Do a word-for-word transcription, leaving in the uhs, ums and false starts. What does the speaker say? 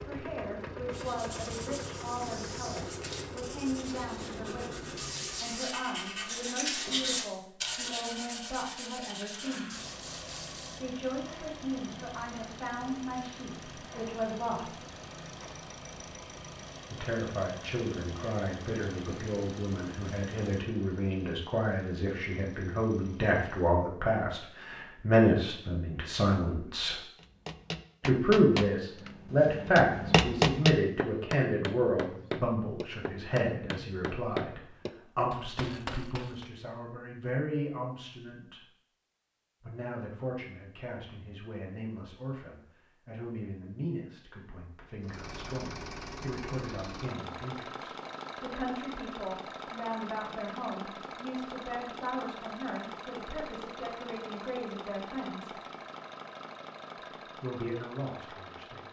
Her hair, which was of a rich olive color, was hanging down to her waist, and her eyes were the most beautiful the old man thought he had ever seen. "Rejoice with me, for I have found my sheep, which was lost." The terrified children cried bitterly, but the old woman, who had hitherto remained as quiet as if she had been wholly deaf to all that passed, menaced them into silence. "To prove this, let facts be submitted to a candid world." Bumble shook his head as he replied, "Obstinate people, Mister Sowerberry, very obstinate." But now that fortune had cast in his way a nameless orphan, at whom even the meanest could point the finger of scorn, he retorted on him with interest. "The country people, round about their home, used to beg flowers from her for the purpose of decorating the graves of their friends." "Will be at no loss to understand.